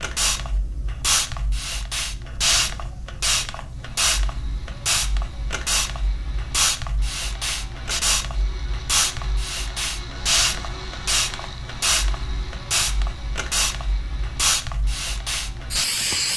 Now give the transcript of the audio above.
(no speech)